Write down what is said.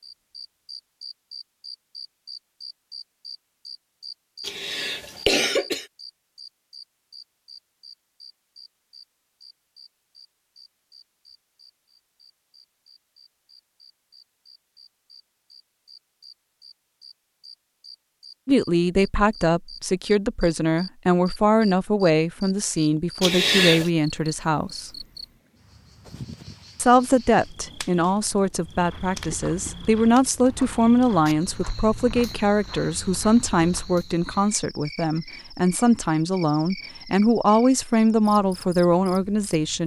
Immediately, they packed up, secured the prisoner, and were far enough away from the scene before the curé re-entered his house. Themselves adept in all sorts of bad practices, they were not slow to form an alliance with profligate characters who sometimes worked in concert with them, and sometimes alone, and who always framed the model for their own organization